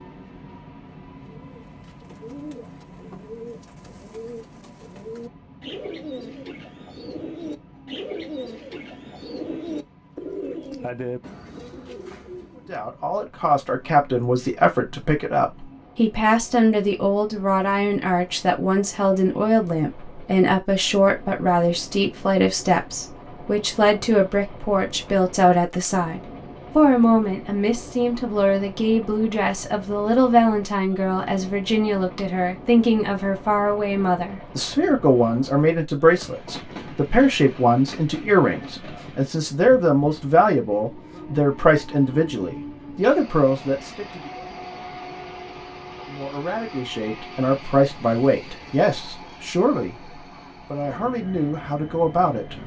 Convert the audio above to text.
I did. No doubt, all it cost our captain was the effort to pick it up. He passed under the old wrought iron arch that once held an oil lamp, and up a short but rather steep flight of steps, which led to a brick porch built out at the side. For a moment, a mist seemed to blur the gay blue dress of the little Valentine girl as Virginia looked at her, thinking of her faraway mother. The spherical ones are made into bracelets, the pear-shaped ones into earrings, and since they're the most valuable, they're priced individually. The other pearls that stick to the more erratically shaped and are priced by weight. Yes, surely, but I hardly knew how to go about it.